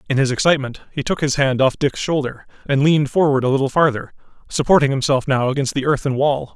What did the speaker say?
In his excitement, he took his hand off Dick's shoulder and leaned forward a little farther, supporting himself now against the earthen wall.